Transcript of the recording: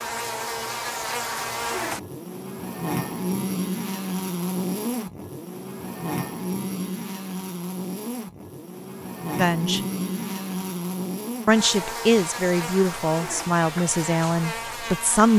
Revenge. Friendship is very beautiful, smiled Mrs. Allen, but some